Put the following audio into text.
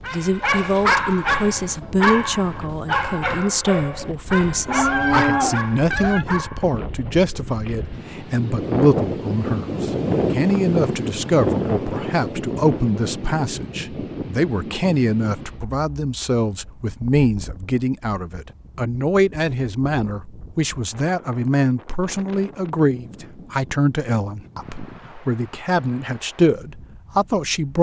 It has evolved in the process of burning charcoal and coke in stoves or furnaces. I had seen nothing on his part to justify it, and but little on hers. Canny enough to discover, or perhaps to open this passage. They were canny enough to provide themselves with means of getting out of it. Annoyed at his manner, which was that of a man personally aggrieved, I turned to Ellen, where the cabinet had stood. I thought she brought